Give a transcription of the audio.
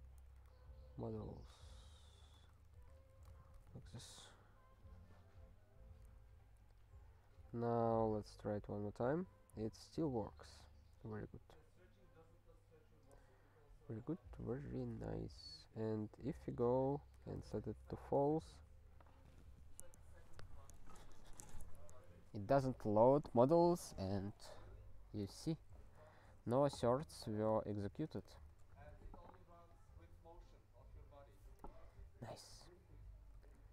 models like this. Now let's try it one more time. It still works. Very good. Very good, very nice. And if you go and set it to false, it doesn't load models, and you see no asserts were executed. Nice.